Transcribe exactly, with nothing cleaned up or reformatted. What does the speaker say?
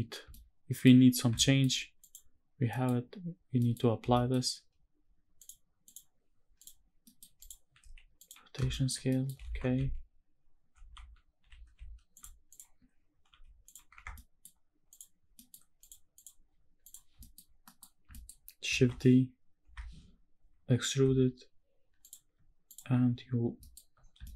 If we need some change, we have it. We need to apply this. Rotation scale, okay. Shift D, extrude it, and you